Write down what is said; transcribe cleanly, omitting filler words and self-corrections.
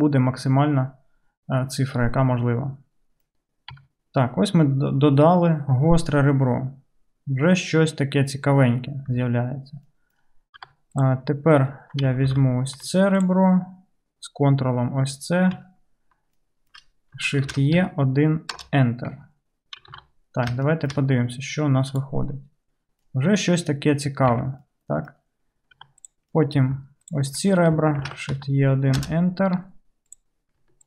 буде максимальна цифра, яка можлива. Так, ось ми додали гостре ребро. Вже щось таке цікавеньке з'являється. Тепер я візьму ось це ребро з контролом ось це. Shift-E, 1, Enter. Так, давайте подивимося, що у нас виходить. Вже щось таке цікаве. Так? Потім ось ці ребра. Shift-E, 1, Enter.